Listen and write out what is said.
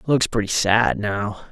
Looks pretty sad now.